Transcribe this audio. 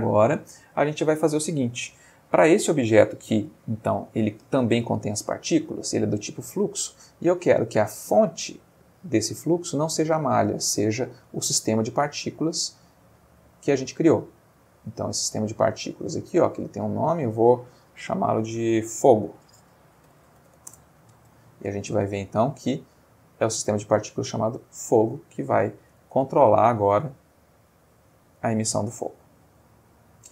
Agora, a gente vai fazer o seguinte. Para esse objeto que, então, ele também contém as partículas, ele é do tipo fluxo, e eu quero que a fonte desse fluxo não seja a malha, seja o sistema de partículas que a gente criou. Então, esse sistema de partículas aqui, ó, que ele tem um nome, eu vou chamá-lo de fogo. E a gente vai ver, então, que é o sistema de partículas chamado fogo que vai controlar agora a emissão do fogo.